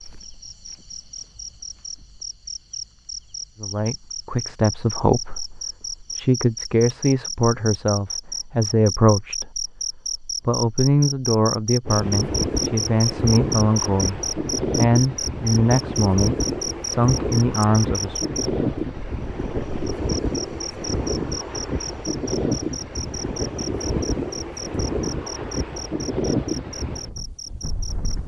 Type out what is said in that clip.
The light, quick steps of Hope. She could scarcely support herself as they approached, but opening the door of the apartment, she advanced to meet her uncle, and, in the next moment, sunk in the arms of a stranger.